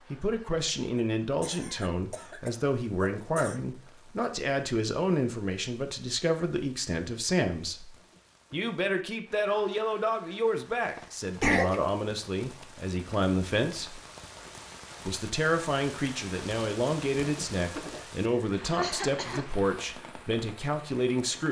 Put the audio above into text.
He put a question in an indulgent tone, as though he were inquiring, not to add to his own information, but to discover the extent of Sam's. "You better keep that old yellow dog of yours back," said Penrod ominously, as he climbed the fence. It was the terrifying creature that now elongated its neck, and over the top step of the porch bent a calculating screw.